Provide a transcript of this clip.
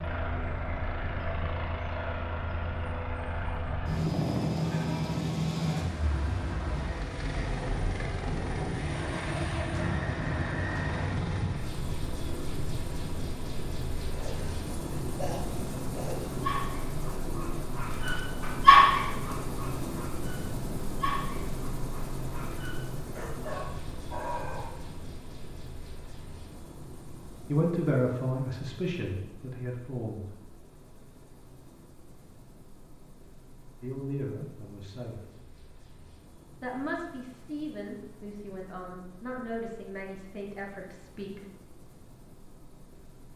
He went to verify a suspicion that he had formed. He all knew it and was safe. That must be Stephen, Lucy went on, not noticing Maggie's faint effort to speak.